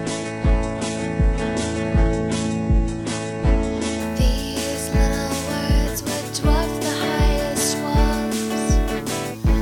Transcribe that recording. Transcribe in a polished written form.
(no speech)